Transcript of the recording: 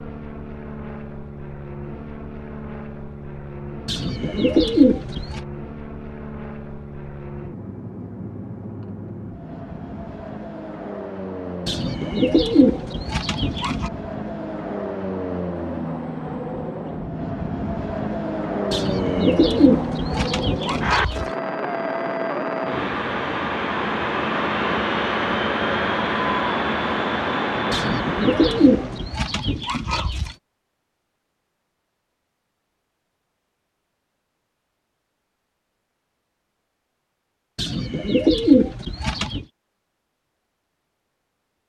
(no speech)